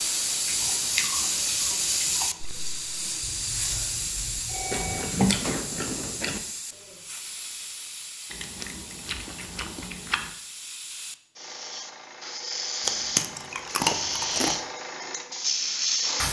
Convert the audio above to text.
(no speech)